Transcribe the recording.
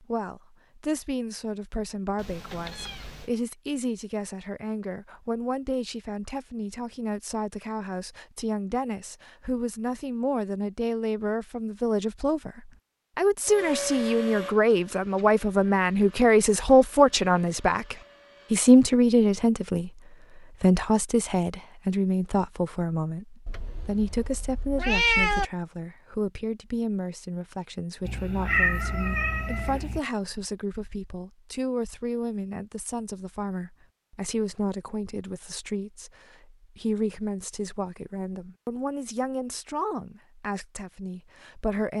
Well, this being the sort of person Barbaik was, it is easy to guess at her anger when one day she found Tiffany talking outside the cowhouse to young Dennis, who was nothing more than a day laborer from the village of Plover. "I would sooner see you in your grave than the wife of a man who carries his whole fortune on his back." He seemed to read it attentively, then tossed his head and remained thoughtful for a moment. Then he took a step in the direction of the traveller, who appeared to be immersed in reflections which were not very serene. In front of the house was a group of people, 2 or 3 women and the sons of the farmer. As he was not acquainted with the streets, he recommenced his walk at random. "When one is young and strong?" asked Tiffany, but her